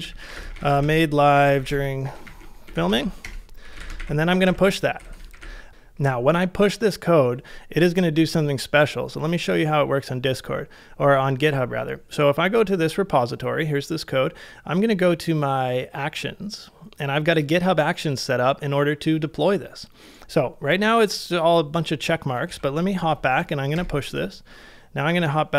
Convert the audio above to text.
made live during filming, and then I'm going to push that. Now, when I push this code, it is going to do something special. So let me show you how it works on Discord, or on GitHub rather. So if I go to this repository, here's this code, I'm going to go to my actions, and I've got a GitHub Actions set up in order to deploy this. So right now it's all a bunch of check marks, but let me hop back and I'm going to push this. Now I'm going to hop back